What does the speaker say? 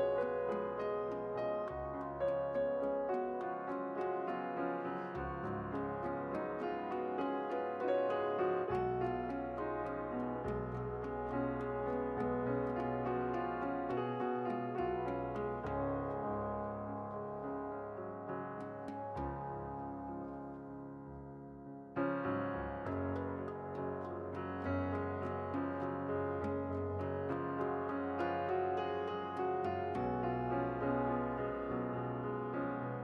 (no speech)